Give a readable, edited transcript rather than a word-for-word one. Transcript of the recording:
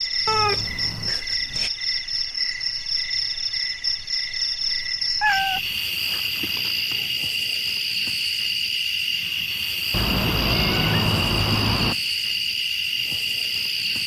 (no speech)